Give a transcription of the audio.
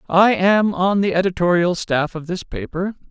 I am on the editorial staff of this paper,